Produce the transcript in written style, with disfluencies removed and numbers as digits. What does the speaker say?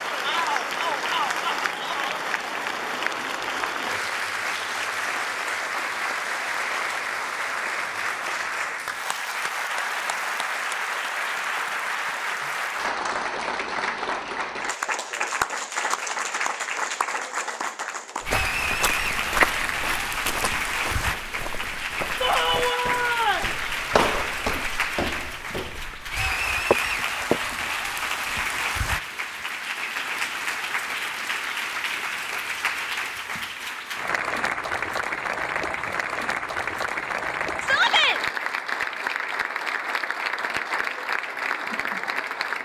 (no speech)